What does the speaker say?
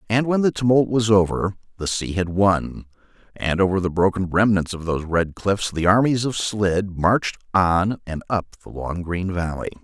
And when the tumult was over, the sea had won. And over the broken remnants of those red cliffs, the armies of Slid marched on and up the long green valley.